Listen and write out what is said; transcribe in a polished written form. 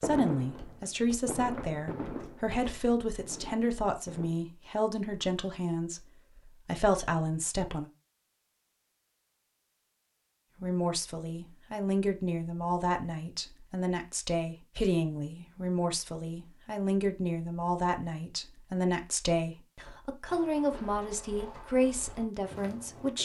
Suddenly, as Teresa sat there, her head filled with its tender thoughts of me, held in her gentle hands, I felt Alan's step on. Remorsefully, I lingered near them all that night and the next day. Pityingly, remorsefully, I lingered near them all that night and the next day. A coloring of modesty, grace, and deference, which